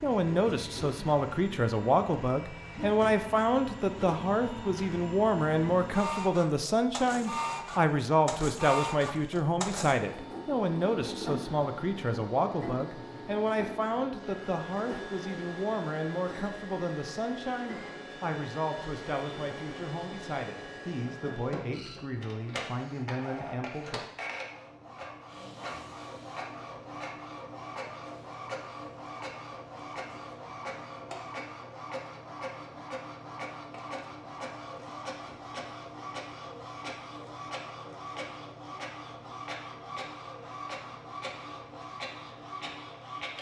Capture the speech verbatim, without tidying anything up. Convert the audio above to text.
No one noticed so small a creature as a wogglebug, and when I found that the hearth was even warmer and more comfortable than the sunshine, I resolved to establish my future home beside it. No one noticed so small a creature as a wogglebug, and when I found that the hearth was even warmer and more comfortable than the sunshine, I resolved to establish my future home beside it. These the boy ate greedily, finding them an ample book.